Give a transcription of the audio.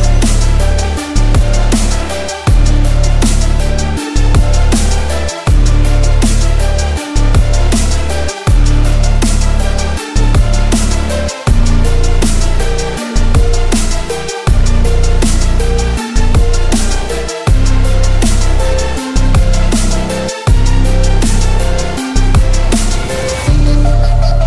(no speech)